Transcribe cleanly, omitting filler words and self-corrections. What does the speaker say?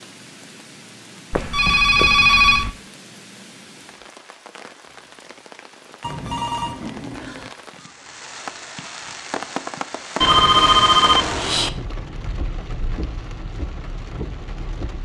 (no speech)